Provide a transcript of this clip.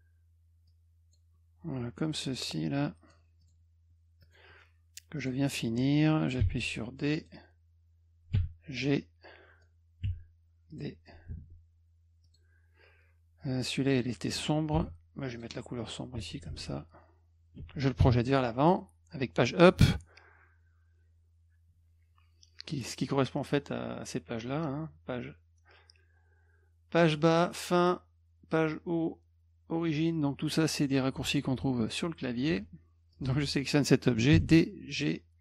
Voilà, comme ceci là, que je viens finir. J'appuie sur D, G, D. Celui-là il était sombre. Moi, je vais mettre la couleur sombre ici comme ça. Je le projette vers l'avant avec page up, ce qui correspond en fait à ces pages là, hein. Page bas, fin, page haut, origine. Donc tout ça c'est des raccourcis qu'on trouve sur le clavier. Donc je sélectionne cet objet D, G,